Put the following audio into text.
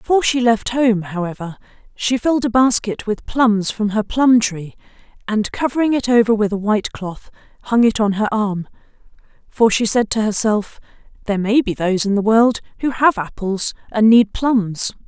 Before she left home, however, she filled a basket with plums from her plum tree, and covering it over with a white cloth, hung it on her arm. For she said to herself, "There may be those in the world who have apples and need plums."